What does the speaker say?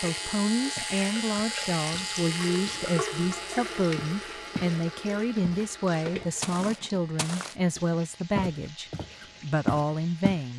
Both ponies and large dogs were used as beasts of burden, and they carried in this way the smaller children as well as the baggage, but all in vain.